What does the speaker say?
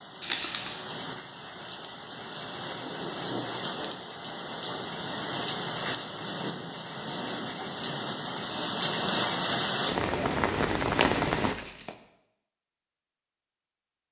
(no speech)